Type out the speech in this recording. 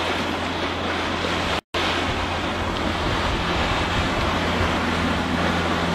(no speech)